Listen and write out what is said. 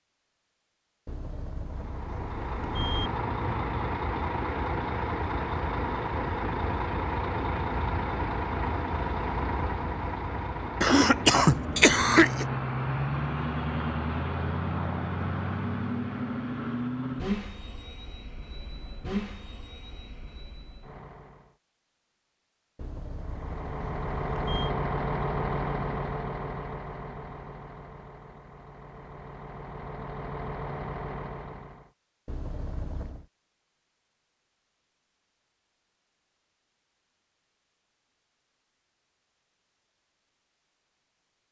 (no speech)